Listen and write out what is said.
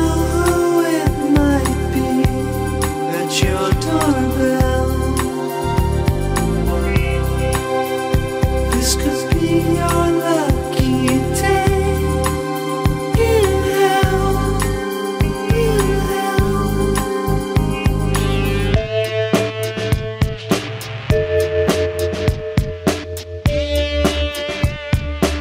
(no speech)